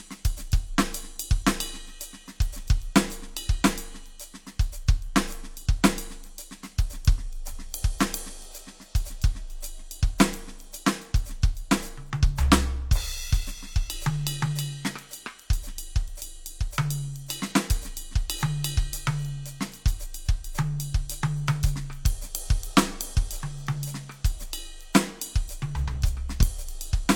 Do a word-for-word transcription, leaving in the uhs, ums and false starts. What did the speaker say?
(no speech)